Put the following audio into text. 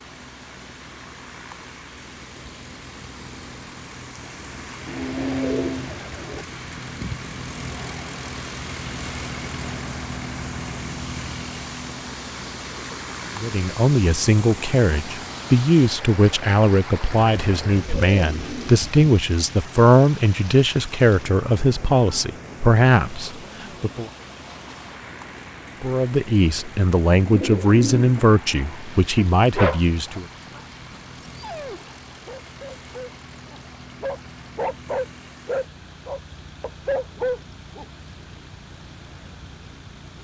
Letting only a single carriage, the use to which Alaric applied his new command, distinguishes the firm and judicious character of his policy. Perhaps the philosopher of the East and the language of reason and virtue, which he might have used to